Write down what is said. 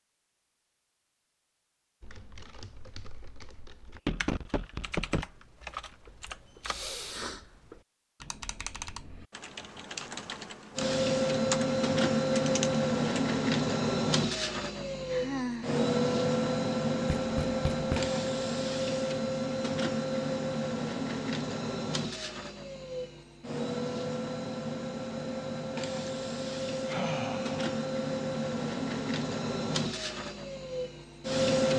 (no speech)